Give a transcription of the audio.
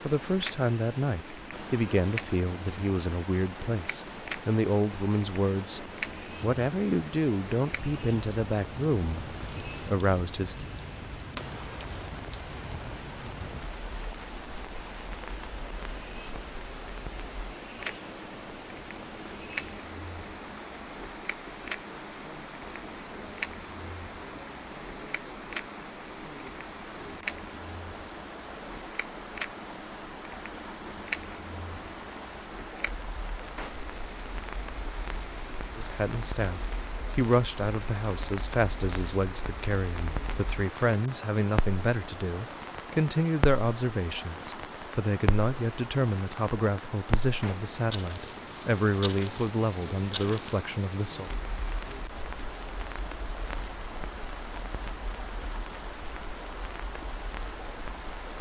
For the first time that night he began to feel that he was in a weird place, and the old woman's words, "Whatever you do, don't peep into the back room," aroused his hat and staff. He rushed out of the house as fast as his legs could carry him. The three friends, having nothing better to do, continued their observations, but they could not yet determine the topographical position of the satellite. Every relief was leveled under the reflection of the sun.